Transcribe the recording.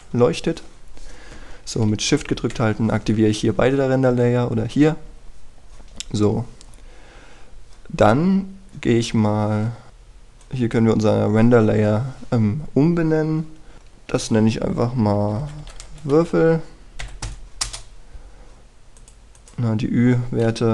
leuchtet. So, mit Shift gedrückt halten aktiviere ich hier beide Render-Layer oder hier. So, dann gehe ich mal, hier können wir unser Render-Layer umbenennen. Das nenne ich einfach mal Würfel. Die Ü-Werte